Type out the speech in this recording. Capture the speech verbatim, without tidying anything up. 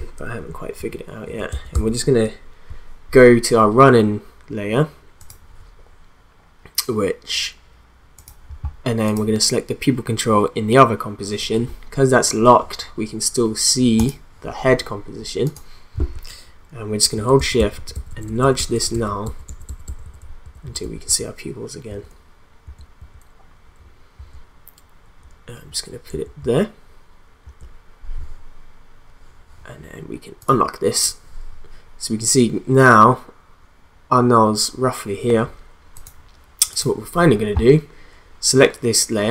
but I haven't quite figured it out yet. And we're just going to go to our running layer, which, and then we're going to select the pupil control in the other composition. Because that's locked, we can still see the head composition. And we're just going to hold shift and nudge this null until we can see our pupils again. I'm just going to put it there. And then we can unlock this. So we can see now our null's roughly here. So what we're finally going to do, select this layer.